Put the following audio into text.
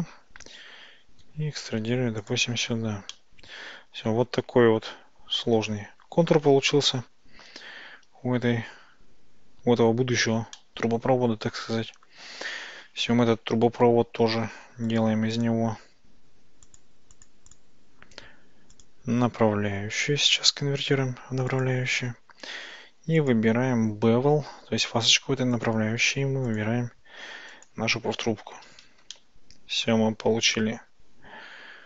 и экстрадируем, допустим, сюда. Все, вот такой вот сложный контур получился у этого будущего трубопровода, так сказать. Все, мы этот трубопровод тоже делаем из него направляющую. Сейчас конвертируем в направляющую. И выбираем bevel, то есть фасочку этой направляющей. Мы выбираем нашу профтрубку. Все, мы получили